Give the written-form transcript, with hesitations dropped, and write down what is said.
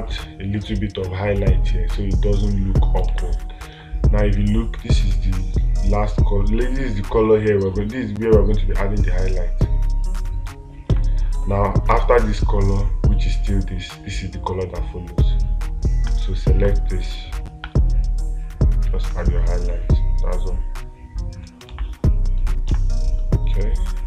a little bit of highlight here so it doesn't look awkward. Now if you look, this is the last color. This is the color here. This is where we're going to be adding the highlight. Now after this color, which is still this is the color that follows. So select this, just add your highlight. That's all. Okay.